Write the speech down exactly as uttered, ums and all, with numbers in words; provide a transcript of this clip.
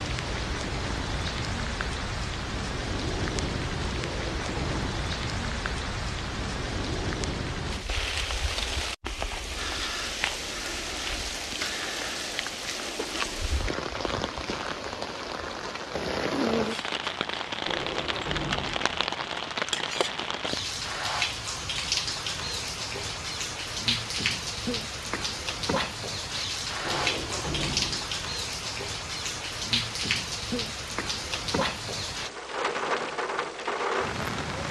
(no speech)